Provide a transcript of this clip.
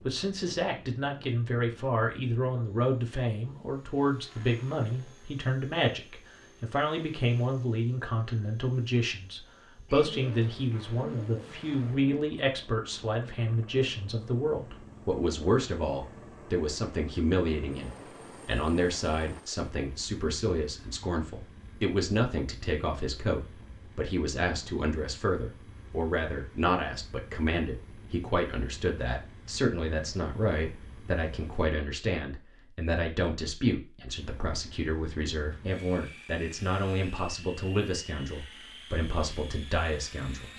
But since his act did not get him very far either on the road to fame or towards the big money, he turned to magic, and finally became one of the leading continental magicians, boasting that he was one of the few really expert sleight-of-hand magicians of the world. What was worst of all, there was something humiliating in it, and on their side, something supercilious and scornful. It was nothing to take off his coat, but he was asked to undress further, or rather, not asked, but commanded. He quite understood that. "Certainly that's not right, that I can quite understand, and that I don't dispute," answered the prosecutor with reserve. "I have learned that it's not only impossible to live a scoundrel, but impossible to die a scoundrel.